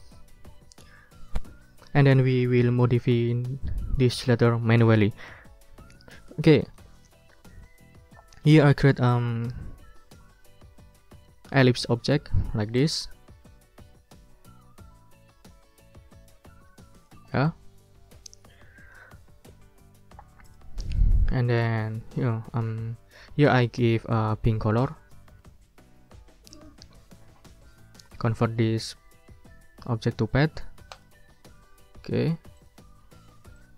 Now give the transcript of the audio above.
and then we will modify this letter manually. Okay, here I create ellipse object like this. Yeah, and then here I give a pink color. Convert this object to path. Okay,